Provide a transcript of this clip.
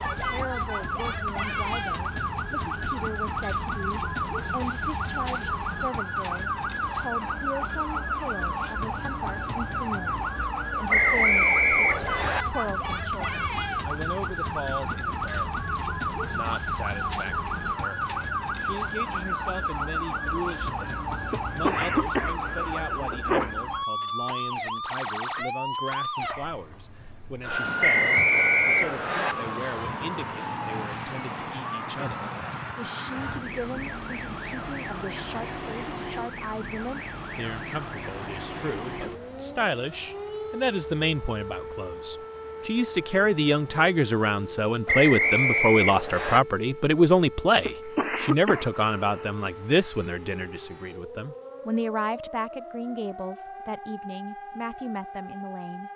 terrible working and driving, Mrs. Peter was said to be, and discharged servant girls told fearsome tales of her temper and stinginess, and her family quarrelsome children. I went over the falls in the dark. Not satisfactory to her. She engages herself in many foolish things. Among others, trying to study out why the animals called lions and tigers live on grass and flowers, when, as she says, the sort of teeth they wear would indicate that they were intended to eat each other. Was she to be given into the keeping of this sharp-faced, sharp-eyed woman? They're uncomfortable, it is true, but stylish, and that is the main point about clothes. She used to carry the young tigers around so and play with them before we lost our property, but it was only play. She never took on about them like this when their dinner disagreed with them. When they arrived back at Green Gables that evening, Matthew met them in the lane.